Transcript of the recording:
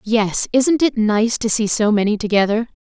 Yes, isn't it nice to see so many together?